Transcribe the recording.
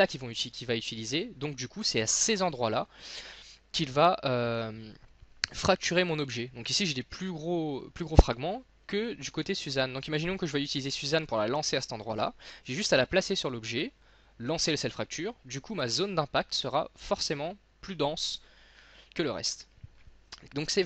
qu'il va utiliser. Donc du coup c'est à ces endroits-là qu'il va fracturer mon objet. Donc ici j'ai des plus gros fragments que du côté Suzanne. Donc imaginons que je vais utiliser Suzanne pour la lancer à cet endroit-là. J'ai juste à la placer sur l'objet, lancer le sel fracture. Du coup ma zone d'impact sera forcément plus dense que le reste. Donc c'est